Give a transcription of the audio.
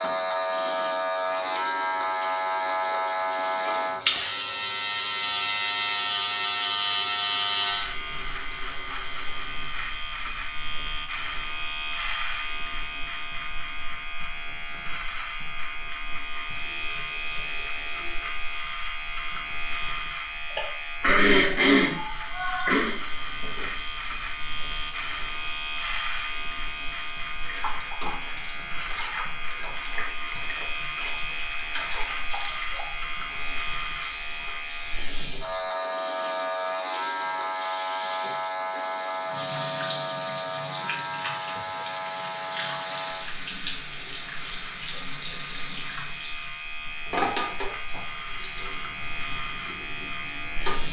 (no speech)